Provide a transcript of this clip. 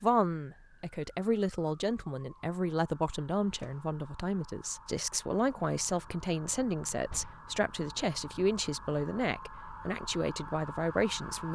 Von! Echoed every little old gentleman in every leather-bottomed armchair in Vondervotimeters. Discs were likewise self-contained sending sets, strapped to the chest a few inches below the neck, and actuated by the vibrations from